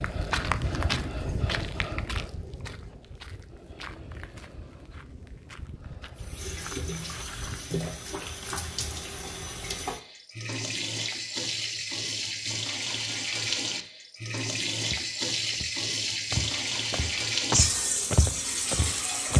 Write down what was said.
(no speech)